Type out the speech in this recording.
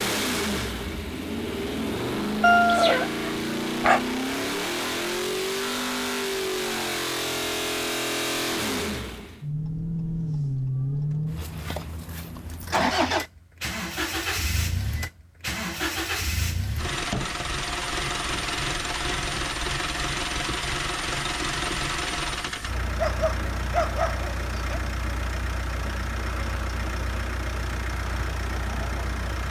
(no speech)